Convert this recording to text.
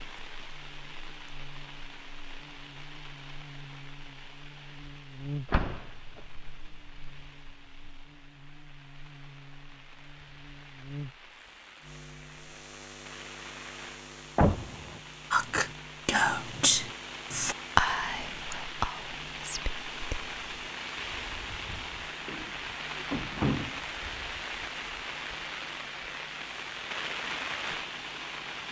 (no speech)